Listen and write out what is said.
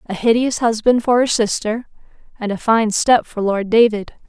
a hideous husband for her sister, and a fine step for Lord David.